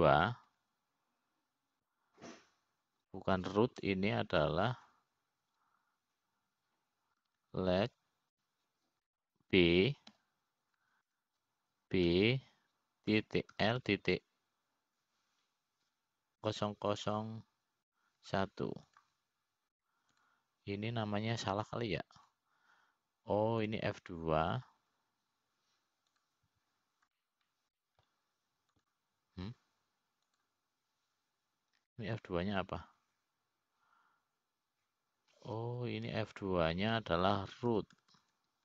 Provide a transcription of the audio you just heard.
bukan root, ini adalah leg B titik L titik 001. Ini namanya salah kali ya. Oh, ini F2. Ini F2-nya apa? Oh, ini F2-nya adalah root.